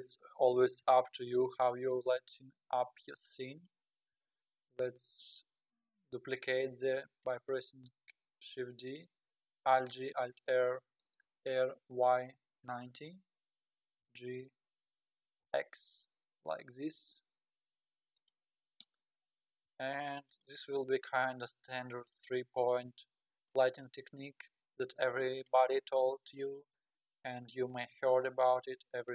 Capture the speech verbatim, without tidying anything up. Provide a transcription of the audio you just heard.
It's always up to you how you're lighting up your scene. Let's duplicate the by pressing Shift D, Alt G, Alt R, R Y ninety, G, X, like this. And this will be kind of standard three-point lighting technique that everybody told you, and you may heard about it every